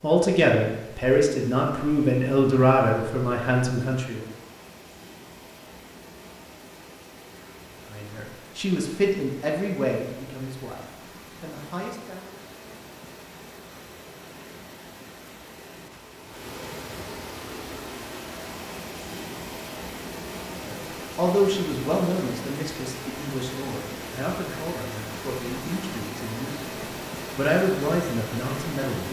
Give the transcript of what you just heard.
Altogether, Paris did not prove an El Dorado for my handsome countrywoman. She was fit in every way to become his wife, and the highest value. Although she was well known as the mistress of the English lord, I often called on her before the intrigues and news, but I was wise enough not to meddle with